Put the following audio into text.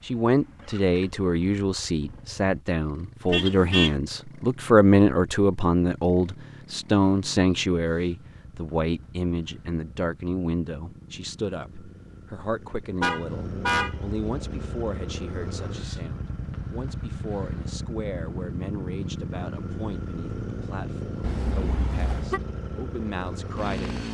She went today to her usual seat, sat down, folded her hands, looked for a minute or two upon the old stone sanctuary, the white image, and the darkening window. She stood up, her heart quickening a little. Only once before had she heard such a sound. Once before in a square where men raged about a point beneath the platform, no one passed. Open mouths cried at her.